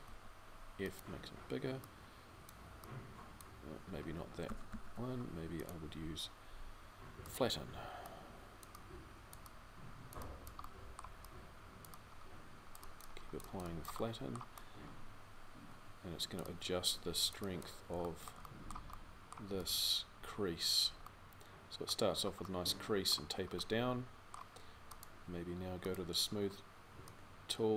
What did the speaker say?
F makes it bigger. Maybe not that one. Maybe I would use flatten. Keep applying flatten, and it's going to adjust the strength of this crease. So it starts off with a nice crease and tapers down. Maybe now go to the smooth tool